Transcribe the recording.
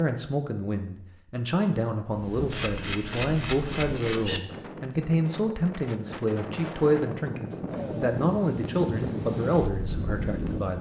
and smoke in the wind, and shine down upon the little shrubs which line both sides of the road, and contain so tempting a display of cheap toys and trinkets, that not only the children, but their elders, are attracted by them.